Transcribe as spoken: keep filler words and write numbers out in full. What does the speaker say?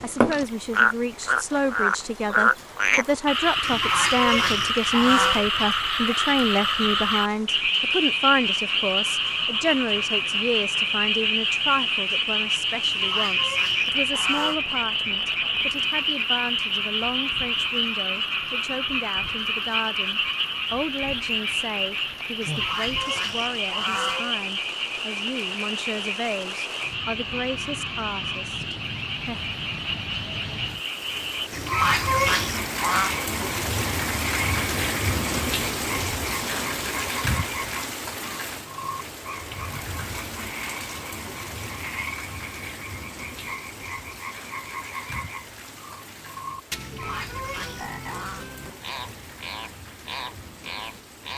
I suppose we should have reached Slowbridge together, but that I dropped off at Stamford to get a newspaper and the train left me behind. I couldn't find it, of course. It generally takes years to find even a trifle that one especially wants. It was a small apartment, but it had the advantage of a long French window which opened out into the garden. Old legends say he was the greatest warrior of his time, as you, Monsieur Gervais, are the greatest artist.